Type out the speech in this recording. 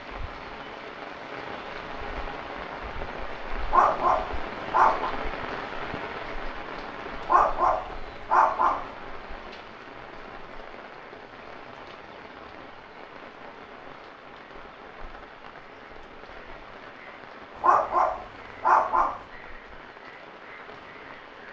(no speech)